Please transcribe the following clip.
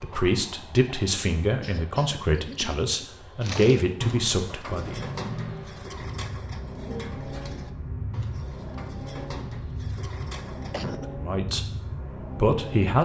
The priest dipped his finger in the consecrated chalice and gave it to be sucked by the animal. Right, but he had